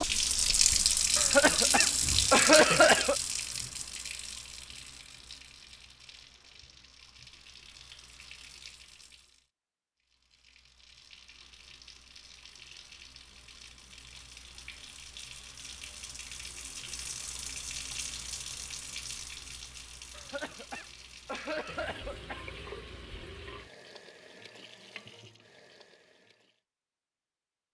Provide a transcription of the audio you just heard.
(no speech)